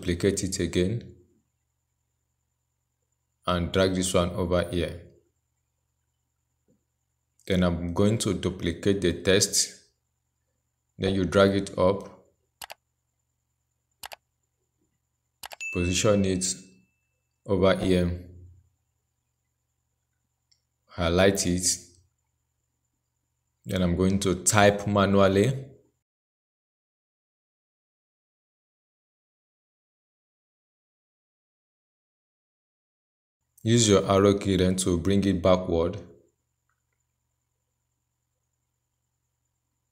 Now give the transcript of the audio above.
duplicate it again and drag this one over here. Then I'm going to duplicate the text. Then you drag it up, position it over here, highlight it. Then I'm going to type manually. Use your arrow key then to bring it backward.